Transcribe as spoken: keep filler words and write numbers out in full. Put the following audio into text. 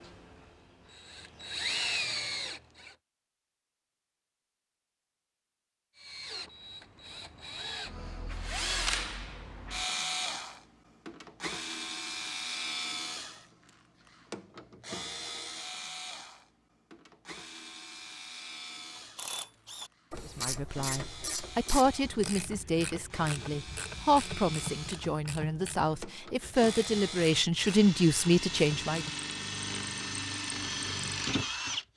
My reply. I parted with Missus Davis kindly, half promising to join her in the south if further deliberation should induce me to change my...